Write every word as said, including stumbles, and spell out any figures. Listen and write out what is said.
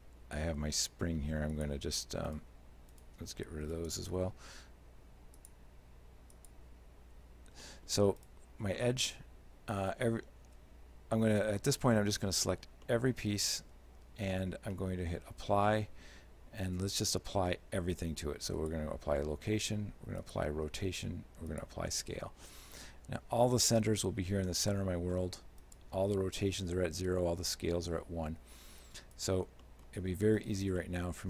I have my spring here. I'm going to just um, let's get rid of those as well. So my edge, uh, every, I'm going to, at this point, I'm just going to select every piece, and I'm going to hit apply, and let's just apply everything to it. So we're going to apply location, we're going to apply rotation, we're going to apply scale. Now all the centers will be here in the center of my world. All the rotations are at zero, all the scales are at one. So it'll be very easy right now for me